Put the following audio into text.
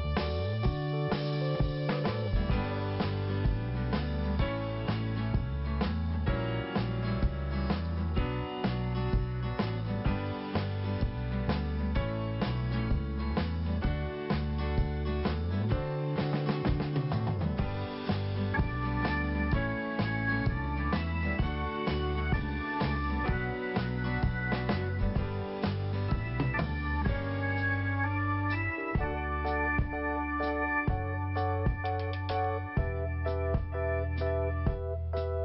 (no speech)